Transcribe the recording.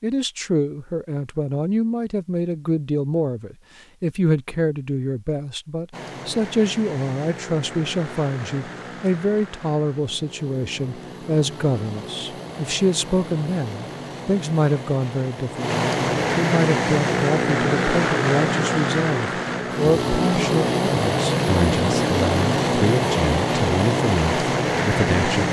"It is true," her aunt went on, "you might have made a good deal more of it, if you had cared to do your best. But, such as you are, I trust we shall find you a very tolerable situation as governess." If she had spoken then, things might have gone very differently. She might have brought Godfrey to the point of righteous resolve, or of passionate violence. Oranges, 11, 3 of June, to 1 of the month, with a dash of